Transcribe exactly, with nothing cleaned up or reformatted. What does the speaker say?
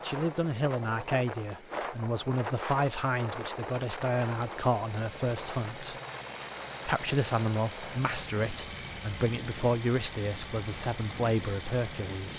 She lived on a hill in Arcadia, and was one of the five hinds which the goddess Diana had caught on her first hunt. Capture this animal, master it, and bring it before Eurystheus, was the seventh labour of Hercules.